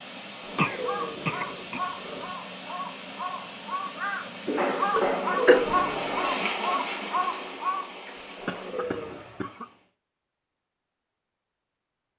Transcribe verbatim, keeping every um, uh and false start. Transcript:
(no speech)